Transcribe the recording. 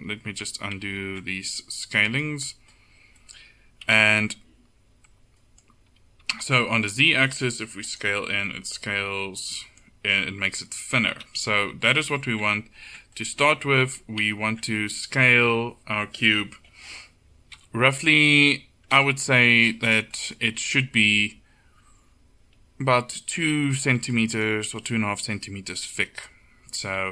let me just undo these scalings. And so on the z-axis, if we scale in, it scales in, it makes it thinner. So that is what we want. To start with, we want to scale our cube roughly. I would say that it should be about 2 centimeters or 2.5 centimeters thick. So